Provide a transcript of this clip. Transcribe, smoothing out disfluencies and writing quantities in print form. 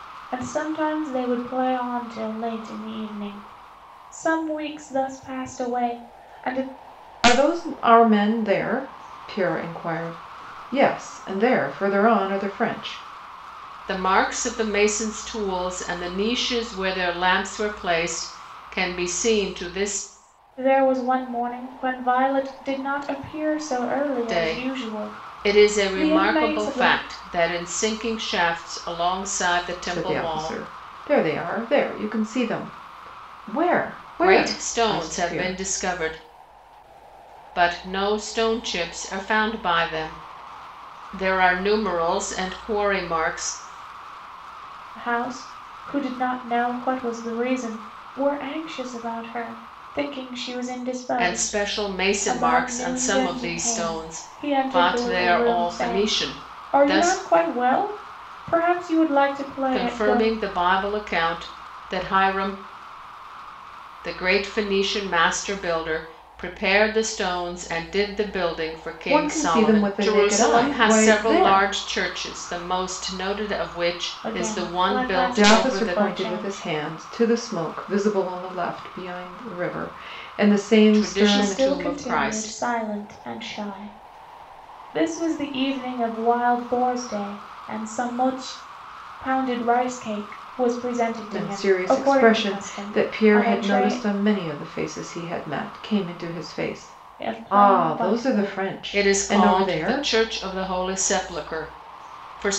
and sometimes they would play on till late in the evening. Some weeks thus passed away, and "Are those our men there?" Pierre inquired. "Yes, and there, further on, are the French." The marks of the masons' tools and the niches where their lamps were placed can be seen to this. There was one morning when Violet did not appear so early as usual. It is a remarkable fact that in sinking shafts alongside the temple wall, "There they are, there, you can see them." Where? Great stones have been discovered, but no stone chips are found by them. There are numerals and quarry marks. The house, who did not know what was the reason, were anxious about her, thinking she was indisposed. And special mason marks on some of these stones, but they are all Phoenician. "Are you not quite well? Perhaps you would like to play confirming the Bible account that Hiram, the great Phoenician master builder, prepared the stones and did the building for King Solomon. Jerusalem has several large churches, the most noted of which is the one built over the pointed with his hand to the smoke visible on the left behind the river, and the same stern tomb of Christ. Silent and shy. This was the evening of Wild Boar's Day, and some much pounded rice cake was presented to him. The serious expression that Pierre had noticed on many of the faces he had met came into his face. "Ah, those are the French. It is called the Church of the Holy Sepulchre.